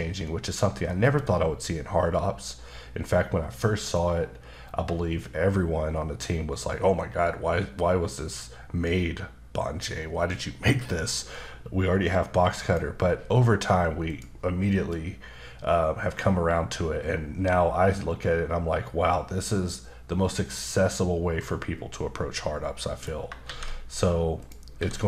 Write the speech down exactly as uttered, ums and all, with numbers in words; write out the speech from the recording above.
changing, which is something I never thought I would see in hard ops. In fact, when I first saw it, I believe everyone on the team was like, oh my God, why why was this made, Bonjay? Why did you make this? We already have Box Cutter. But over time, we immediately uh, have come around to it. And now I look at it and I'm like, wow, this is the most accessible way for people to approach hard ups, I feel. So it's going